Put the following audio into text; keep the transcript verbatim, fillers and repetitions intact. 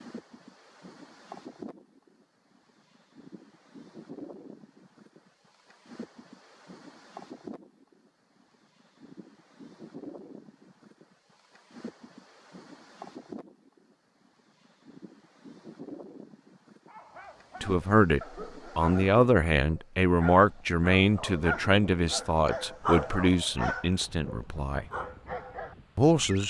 To have heard it. On the other hand, a remark germane to the trend of his thoughts would produce an instant reply. Horses